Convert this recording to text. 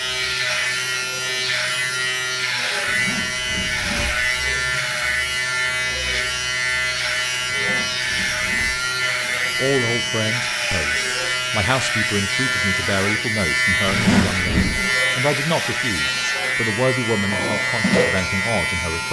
All old friends, Post. My housekeeper entreated me to bear a little note from her and her young lady, and I did not refuse, for the worthy woman felt conscious of anything odd in her request.